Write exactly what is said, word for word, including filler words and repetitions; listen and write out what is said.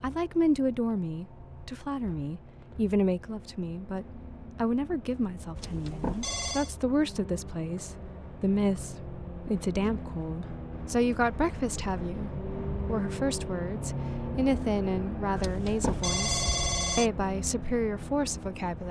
I'd like men to adore me, to flatter me, even to make love to me, but I would never give myself to any man. That's the worst of this place. The mist. It's a damp cold. So you got breakfast, have you? Were her first words, in a thin and rather nasal voice, made by superior force of vocabulary.